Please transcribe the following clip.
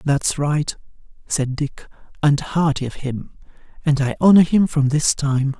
"That's right," said Dick, "and hearty of him, and I honour him from this time."